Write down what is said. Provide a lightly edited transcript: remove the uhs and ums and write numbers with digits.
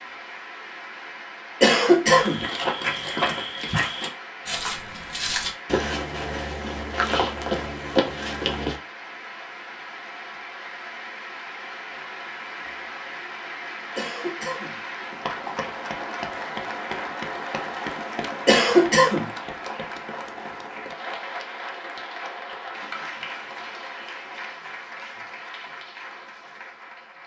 (no speech)